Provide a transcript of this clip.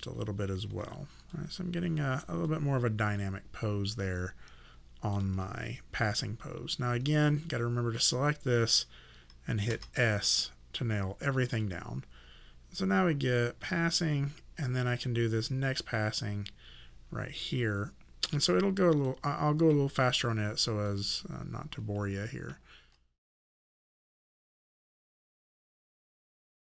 a little bit as well. All right, so I'm getting a little bit more of a dynamic pose there on my passing pose. Now again, got to remember to select this and hit S to nail everything down. So now we get passing, and then I can do this next passing right here. And so it'll go a little, I'll go a little faster on it so as not to bore you here.